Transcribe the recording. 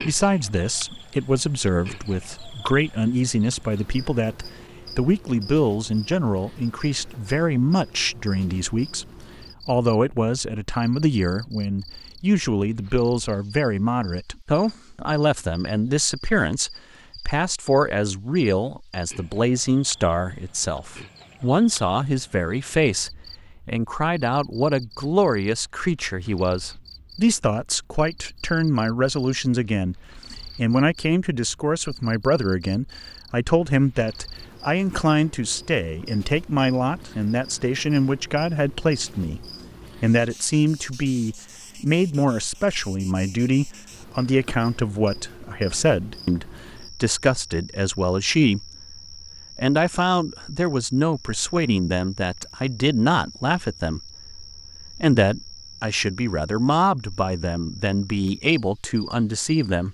Besides this, it was observed with great uneasiness by the people that the weekly bills in general increased very much during these weeks, although it was at a time of the year when usually the bills are very moderate. So I left them, and this appearance passed for as real as the blazing star itself. One saw his very face, and cried out what a glorious creature he was. These thoughts quite turned my resolutions again, and when I came to discourse with my brother again, I told him that I inclined to stay and take my lot in that station in which God had placed me, and that it seemed to be made more especially my duty on the account of what I have said, and disgusted as well as she. And I found there was no persuading them that I did not laugh at them, and that I should be rather mobbed by them than be able to undeceive them.